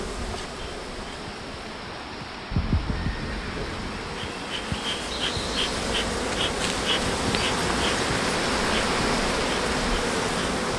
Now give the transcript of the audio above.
(no speech)